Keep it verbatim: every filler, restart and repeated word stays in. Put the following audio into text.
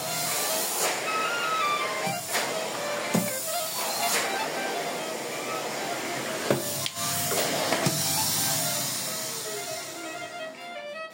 (no speech)